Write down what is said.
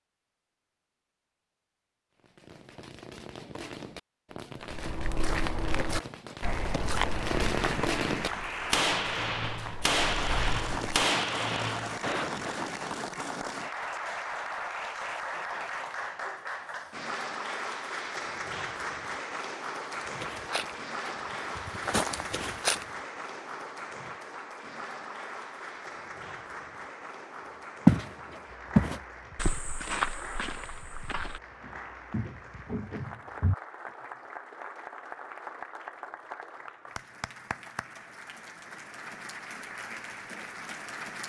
(no speech)